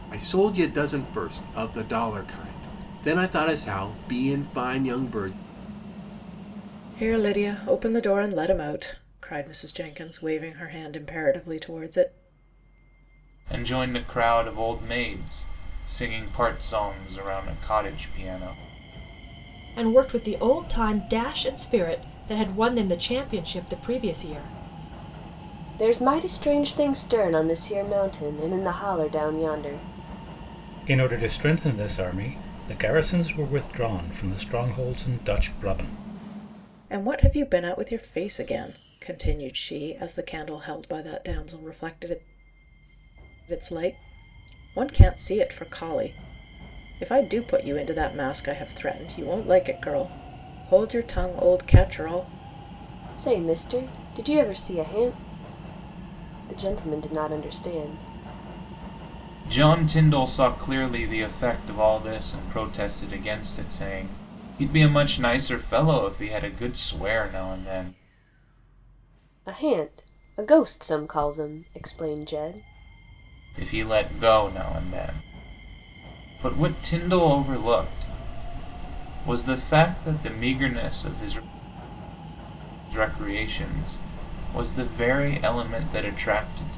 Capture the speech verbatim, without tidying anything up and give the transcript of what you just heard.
I sold you a dozen first, of the dollar kind. Then I thought as how, being fine young birds—" "Here, Lydia, open the door and let him out," cried Missus Jenkins, waving her hand imperatively towards it. And joined a crowd of old maids, singing part songs around a cottage piano. And worked with the old-time dash and spirit that had won them the championship the previous year. "There's mighty strange things stirring on this here mountain and in the holler down yonder." In order to strengthen this army, the garrisons were withdrawn from the strongholds in Dutch Brabant. "And what have you been at with your face again?" continued she, as the candle held by that damsel reflected it, its light. "One can't see it for colly. If I do put you into that mask I have threatened, you won't like it, girl. Hold your tongue, old ketch, or I'll—" "Say, mister, did you ever see a hant?" The gentleman did not understand. John Tyndall saw clearly the effect of all this and protested against it, saying he'd be a much nicer fellow if he had a good swear now and then. "A hant, a ghost some calls him," explained Jed. "If he let go now and then." But what Tyndall overlooked was the fact that the meagerness of his recreations was the very element that attracted